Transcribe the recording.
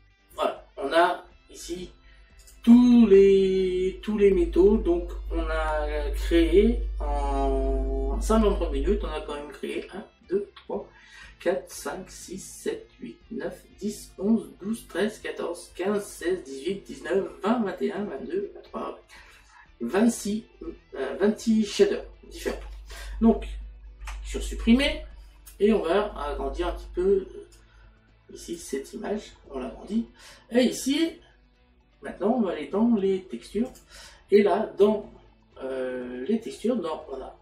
Voilà, on a ici tous les métaux, donc on a créé en 53 minutes, on a quand même créé 1, 2, 3, 4, 5, 6, 7, 8, 9, 10, 11, 12, 13, 14, 15, 16, 18, 19, 20, 21, 22, 23, 26 shaders différents. Donc, sur supprimer, et on va agrandir un petit peu ici cette image, on l'agrandit, et ici, maintenant on va aller dans les textures, et là dans les textures, on a